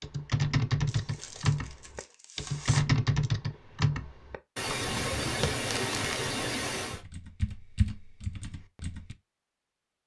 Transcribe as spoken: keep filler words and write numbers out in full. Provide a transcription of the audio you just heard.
(no speech)